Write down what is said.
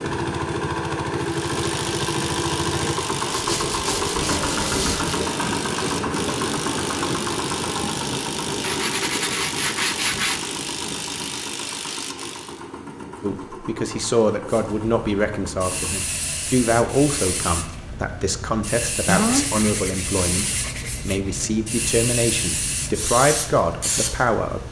Because he saw that God would not be reconciled to him. Do thou also come, that this contest about this honourable employment may receive determination, deprive God of the power of